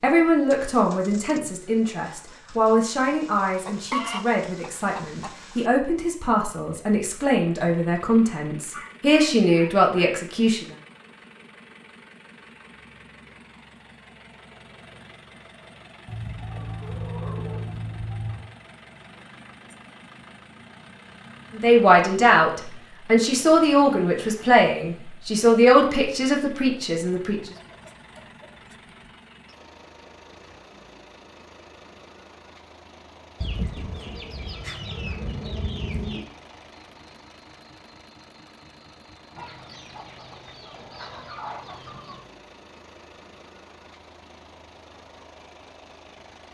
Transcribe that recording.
Everyone looked on with intensest interest, while with shining eyes and cheeks red with excitement, he opened his parcels and exclaimed over their contents. Here, she knew, dwelt the executioner. They widened out, and she saw the organ which was playing. She saw the old pictures of the preachers and the preachers.